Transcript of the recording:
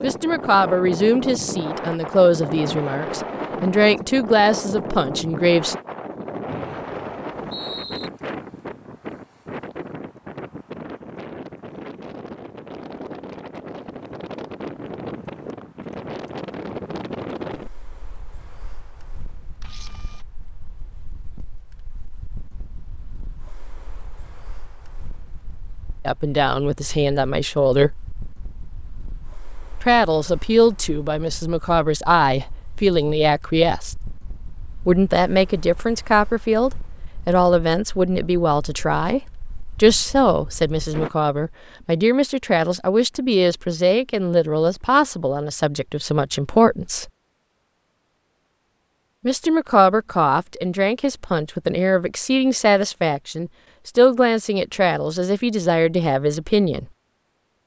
Mr. Micawber resumed his seat on the close of these remarks, and drank 2 glasses of punch in grave up and down with his hand on my shoulder. Traddles, appealed to by Mrs. Micawber's eye, feelingly acquiesced. "Wouldn't that make a difference, Copperfield? At all events, wouldn't it be well to try?" "Just so," said Mrs. Micawber. "My dear Mr. Traddles, I wish to be as prosaic and literal as possible on a subject of so much importance." Mr. Micawber coughed and drank his punch with an air of exceeding satisfaction, still glancing at Traddles as if he desired to have his opinion.